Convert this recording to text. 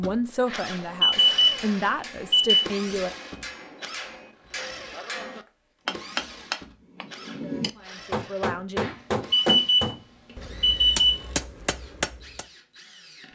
one sofa in the house, and that is stiff, angular. Appliances for lounging.